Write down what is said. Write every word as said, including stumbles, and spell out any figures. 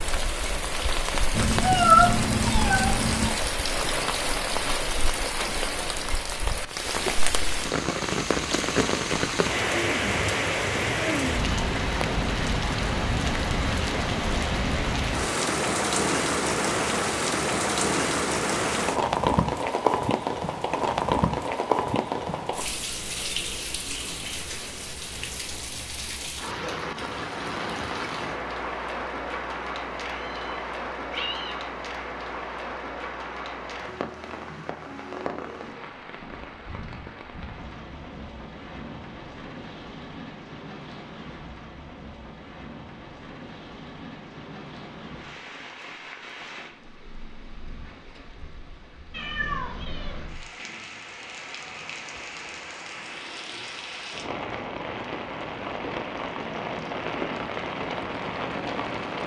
(no speech)